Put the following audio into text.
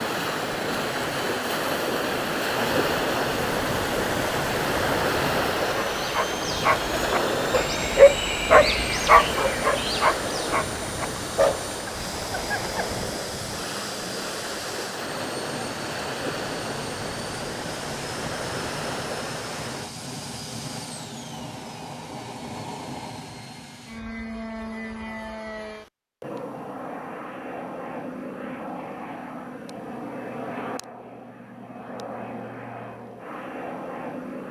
(no speech)